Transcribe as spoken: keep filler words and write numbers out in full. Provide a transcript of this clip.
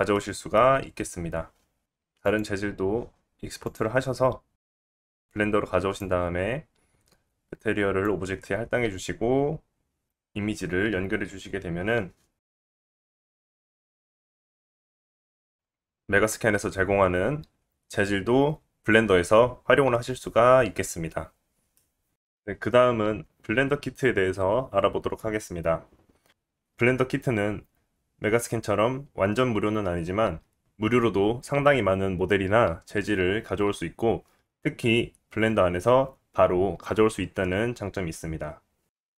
가져오실 수가 있겠습니다. 다른 재질도 익스포트를 하셔서 블렌더로 가져오신 다음에 매테리얼을 오브젝트에 할당해 주시고 이미지를 연결해 주시게 되면은 메가스캔에서 제공하는 재질도 블렌더에서 활용을 하실 수가 있겠습니다. 네, 그 다음은 블렌더 키트에 대해서 알아보도록 하겠습니다. 블렌더 키트는 메가스캔처럼 완전 무료는 아니지만 무료로도 상당히 많은 모델이나 재질을 가져올 수 있고 특히 블렌더 안에서 바로 가져올 수 있다는 장점이 있습니다.